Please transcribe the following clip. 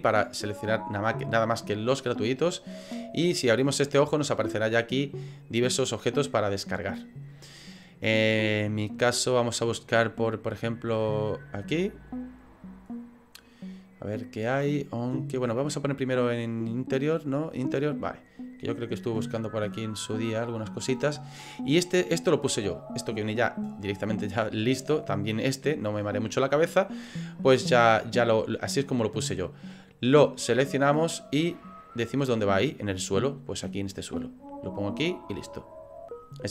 para seleccionar nada más que los gratuitos. Y si abrimos este ojo nos aparecerá ya aquí diversos objetos para descargar. En mi caso vamos a buscar por ejemplo aquí. A ver qué hay. Aunque bueno, vamos a poner primero en interior, ¿no? Interior, vale. Que yo creo que estuve buscando por aquí en su día algunas cositas. Y esto lo puse yo. Esto que viene ya directamente ya listo. También no me mareé mucho la cabeza. Pues así es como lo puse yo. Lo seleccionamos y decimos dónde va ahí, en el suelo. Pues aquí en este suelo. Lo pongo aquí y listo.